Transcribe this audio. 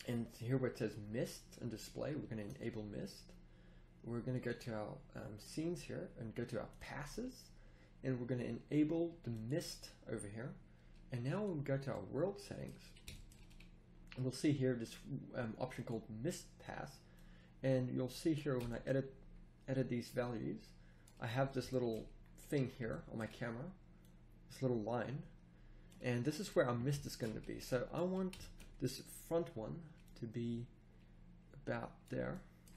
And here where it says mist and display, we're going to enable mist. We're going to go to our scenes here and go to our passes, and we're going to enable the mist over here. And now we'll go to our world settings, and we'll see here this option called mist pass. And you'll see here when I edit these values, I have this little thing here on my camera, this little line, and this is where our mist is going to be. So I want this front one to be about there,